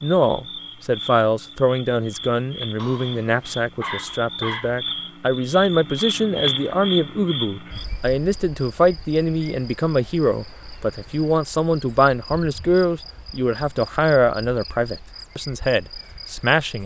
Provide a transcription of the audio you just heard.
"No," said Files, throwing down his gun and removing the knapsack which was strapped to his back. "I resigned my position as the army of Ugebu. I enlisted to fight the enemy and become a hero. But if you want someone to bind harmless girls, you will have to hire another private." Person's head, smashing